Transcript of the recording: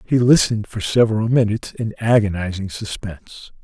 He listened for several minutes in agonizing suspense.